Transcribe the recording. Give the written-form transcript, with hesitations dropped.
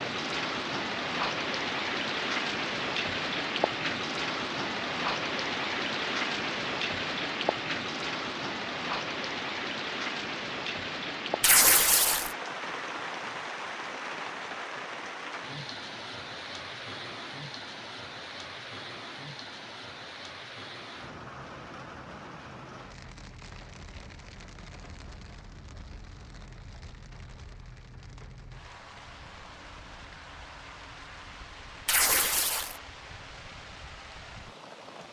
(no speech)